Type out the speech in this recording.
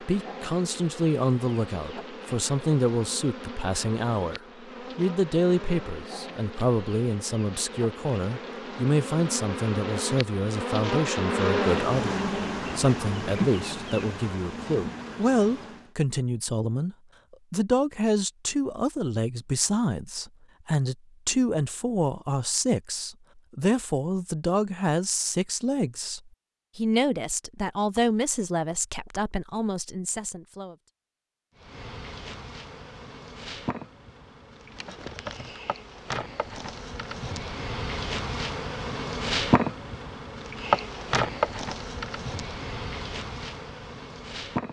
Be constantly on the lookout for something that will suit the passing hour. Read the daily papers, and probably in some obscure corner, you may find something that will serve you as a foundation for a good argument. Something, at least, that will give you a clue. Well, continued Solomon, the dog has 2 other legs besides, and 2 and 4 are 6. Therefore, the dog has 6 legs. He noticed that although Mrs. Levis kept up an almost incessant flow of...